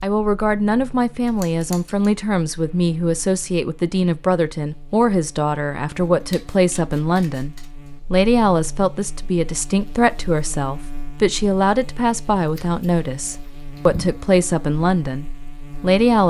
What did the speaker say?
I will regard none of my family as on friendly terms with me who associate with the Dean of Brotherton or his daughter after what took place up in London." Lady Alice felt this to be a distinct threat to herself, but she allowed it to pass by without notice. What took place up in London? Lady Alice